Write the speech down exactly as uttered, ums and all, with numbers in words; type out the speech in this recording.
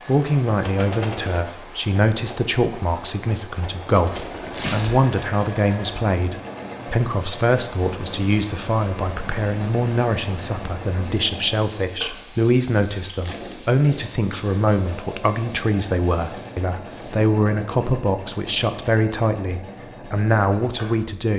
Walking lightly over the turf, she noticed the chalk mark significant of golf, and wondered how the game was played. Pencroff's first thought was to use the fire by preparing a more nourishing supper than a dish of shellfish. Louise noticed them, only to think for a moment what ugly trees they were. They were in a copper box which shut very tightly, and now what are we to do?